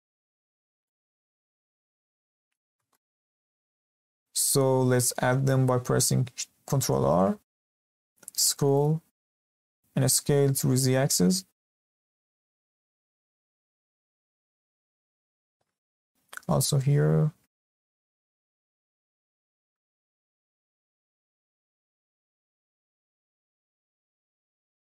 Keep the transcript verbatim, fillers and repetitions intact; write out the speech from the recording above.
So let's add them by pressing control R, scroll, and scale through the axis. Also here.